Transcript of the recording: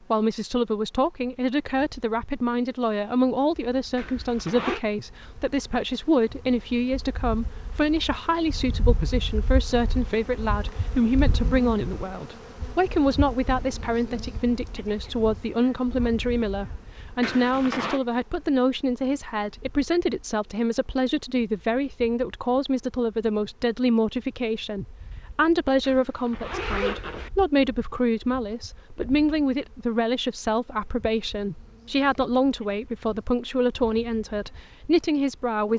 While Mrs. Tulliver was talking, it had occurred to the rapid-minded lawyer, among all the other circumstances of the case, that this purchase would, in a few years to come, furnish a highly suitable position for a certain favourite lad whom he meant to bring on in the world. Wakem was not without this parenthetic vindictiveness towards the uncomplimentary miller, and now Mrs. Tulliver had put the notion into his head, it presented itself to him as a pleasure to do the very thing that would cause Mr. Tulliver the most deadly mortification, and a pleasure of a complex kind, not made up of crude malice, but mingling with it the relish of self-approbation. She had not long to wait before the punctual attorney entered, knitting his brow with